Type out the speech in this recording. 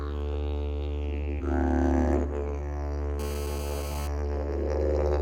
(no speech)